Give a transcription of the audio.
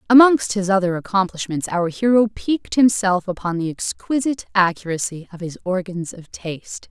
Amongst his other accomplishments, our hero piqued himself upon the exquisite accuracy of his organs of taste.